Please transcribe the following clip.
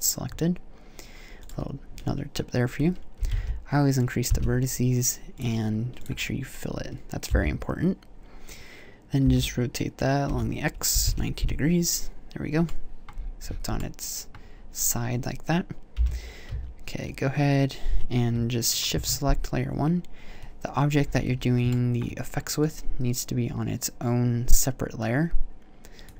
selected. Another tip there for you. I always increase the vertices and make sure you fill it. That's very important. Then just rotate that along the X 90 degrees. There we go. So it's on its side like that. Okay, go ahead and just shift select layer 1. The object that you're doing the effects with needs to be on its own separate layer.